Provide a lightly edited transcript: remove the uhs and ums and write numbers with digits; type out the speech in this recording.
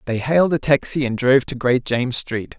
They hailed a taxi and drove to Great James Street.